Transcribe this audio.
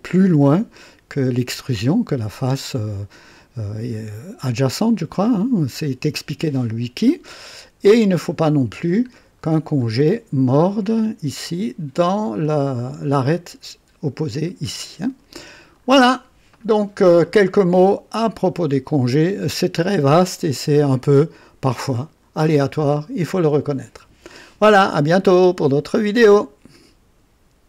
plus loin que l'extrusion, que la face adjacente, je crois, hein, c'est expliqué dans le wiki. Et il ne faut pas non plus qu'un congé morde ici dans l'arête opposée ici. Hein. Voilà, donc quelques mots à propos des congés. C'est très vaste et c'est un peu, parfois, aléatoire, il faut le reconnaître. Voilà, à bientôt pour d'autres vidéos.